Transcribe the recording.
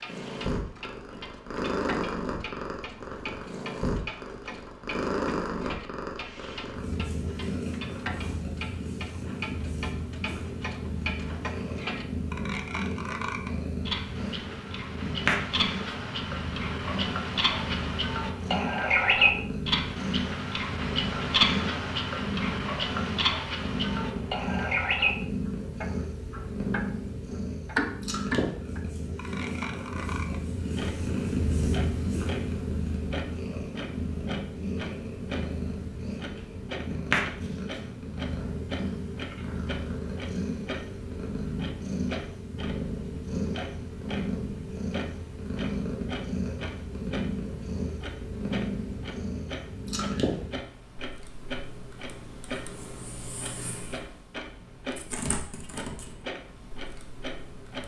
(no speech)